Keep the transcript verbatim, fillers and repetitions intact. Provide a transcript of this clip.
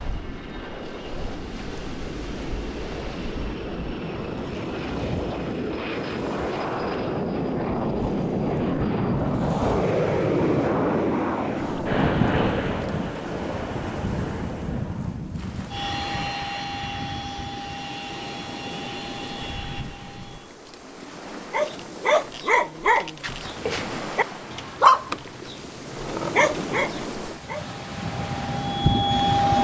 (no speech)